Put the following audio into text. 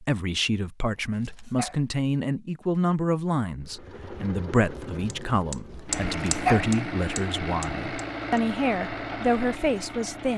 Every sheet of parchment must contain an equal number of lines, and the breadth of each column had to be 30 letters wide. Funny hair, though her face was thin.